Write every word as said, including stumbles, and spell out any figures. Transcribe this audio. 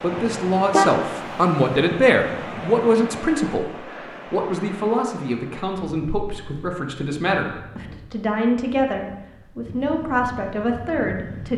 But this law itself, on what did it bear? What was its principle? What was the philosophy of the councils and popes with reference to this matter? To dine together, with no prospect of a third to